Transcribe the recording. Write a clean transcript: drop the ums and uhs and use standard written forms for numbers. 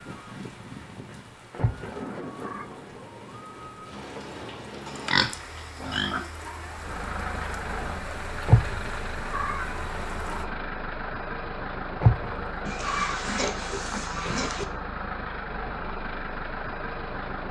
(no speech)